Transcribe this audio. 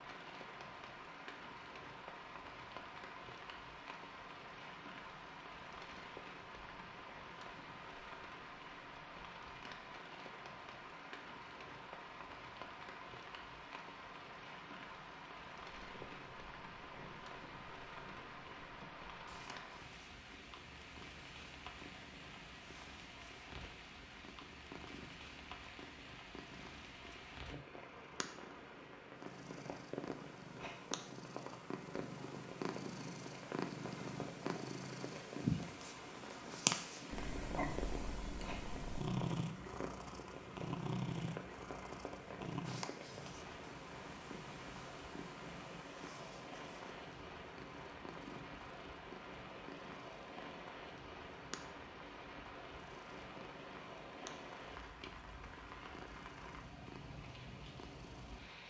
(no speech)